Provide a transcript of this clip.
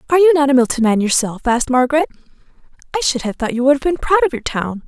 "Are you not a Milton man yourself?" asked Margaret. "I should have thought you would have been proud of your town."